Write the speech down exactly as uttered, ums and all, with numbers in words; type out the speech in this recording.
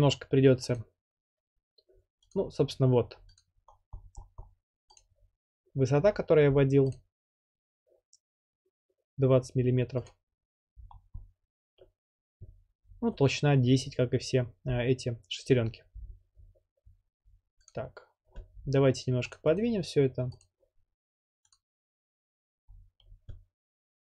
Немножко придется. Ну, собственно, вот. Высота, которую я вводил. двадцать миллиметров. Ну, толщина десять, как и все а, эти шестеренки. Так. Давайте немножко подвинем все это.